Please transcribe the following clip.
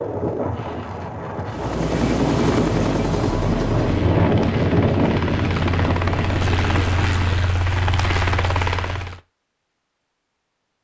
(no speech)